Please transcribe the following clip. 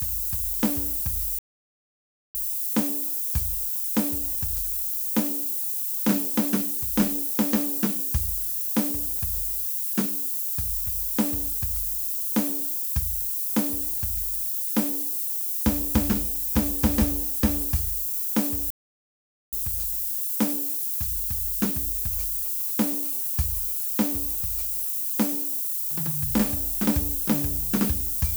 (no speech)